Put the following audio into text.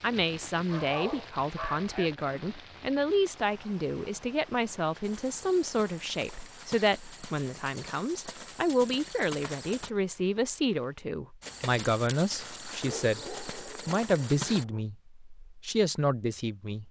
I may someday be called upon to be a garden, and the least I can do is to get myself into some sort of shape, so that, when the time comes, I will be fairly ready to receive a seed or two. My governess, she said, might have deceived me. She has not deceived me.